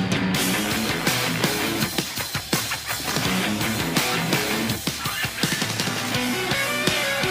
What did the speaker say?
(no speech)